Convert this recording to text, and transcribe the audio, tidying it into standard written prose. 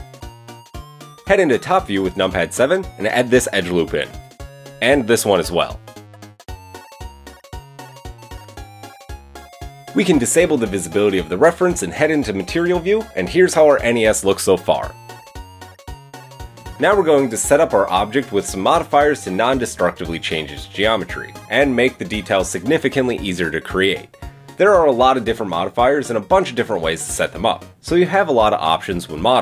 Head into top view with numpad 7 and add this edge loop in. And this one as well. We can disable the visibility of the reference and head into material view, and here's how our NES looks so far. Now we're going to set up our object with some modifiers to non-destructively change its geometry, and make the details significantly easier to create. There are a lot of different modifiers and a bunch of different ways to set them up, so you have a lot of options when modifying.